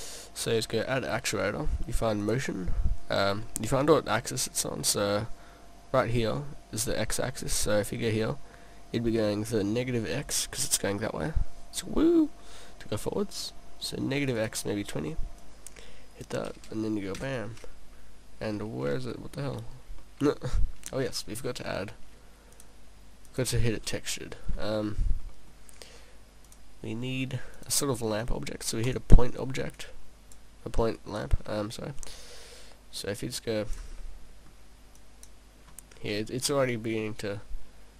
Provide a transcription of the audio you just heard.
So let's go add actuator. You find motion. You find what axis it's on. So right here is the x-axis. So if you go here, it'd be going the negative x because it's going that way. So woo to go forwards. So negative x, maybe 20. Hit that, and then you go bam. And where is it? What the hell? Oh yes, we've got to add. Got to hit it textured. We need a sort of lamp object, so we hit a point object, a point lamp. Sorry. So if you just go here, it's already beginning to